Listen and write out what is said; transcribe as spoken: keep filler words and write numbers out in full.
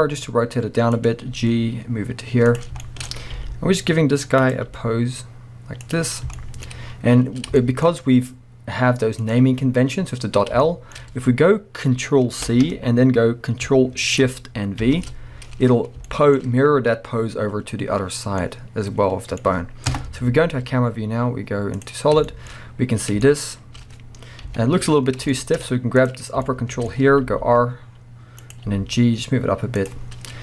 just to rotate it down a bit, G, move it to here. And we're just giving this guy a pose like this. And because we've have those naming conventions with the .l, if we go Control C and then go Control Shift and V, it'll po mirror that pose over to the other side as well of that bone. So if we go into our camera view now, we go into solid, we can see this. And it looks a little bit too stiff, so we can grab this upper control here, go R, and then G, just move it up a bit.